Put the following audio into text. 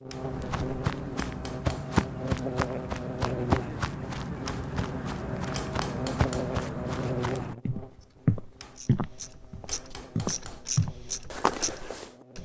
(no speech)